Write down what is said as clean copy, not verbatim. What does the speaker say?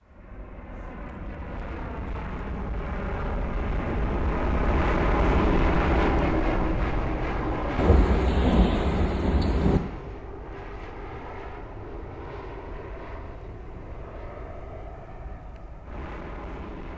(no speech)